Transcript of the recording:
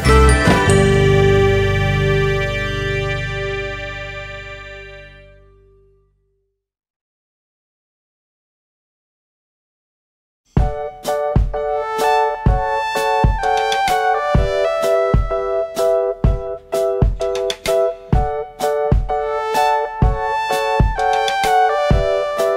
(no speech)